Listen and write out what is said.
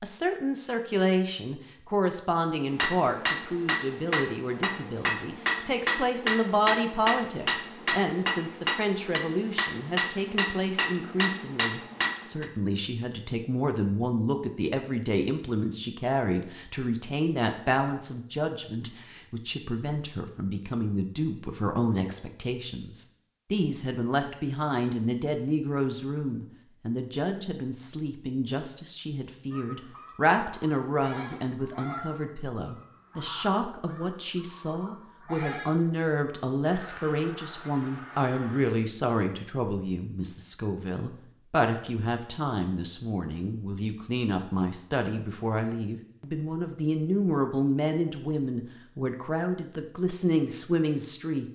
A certain circulation, corresponding in part to proved ability or disability, takes place in the body politic, and since the French Revolution has taken place increasingly. Certainly she had to take more than one look at the everyday implements she carried to retain that balance of judgment which should prevent her from becoming the dupe of her own expectations. These had been left behind in the dead Negro's room, and the judge had been sleeping just as she had feared, wrapped in a rug and with uncovered pillow. The shock of what she saw would have unnerved a less courageous woman. "I am really sorry to trouble you, Mrs. Scoville, but if you have time this morning, will you clean up my study before I leave?" Been one of the innumerable men and women who had crowded the glistening, swimming streets